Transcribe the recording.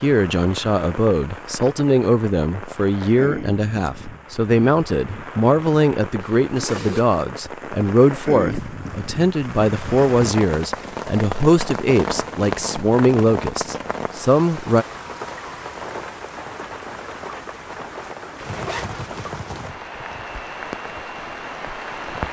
Here Janshah abode, sultaning over them for 1.5 years. So they mounted, marveling at the greatness of the dogs, and rode forth, attended by the 4 wazirs, and a host of apes like swarming locusts. Some